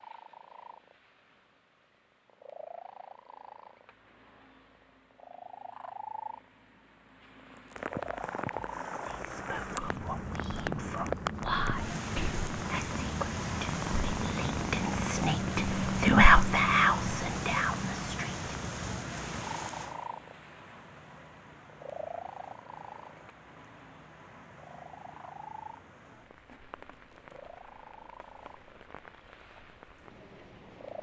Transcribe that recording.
Throughout the house and down the street.